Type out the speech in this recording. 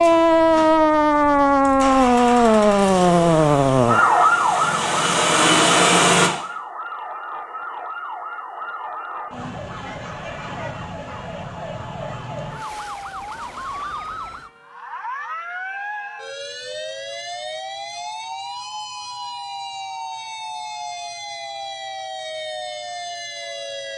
(no speech)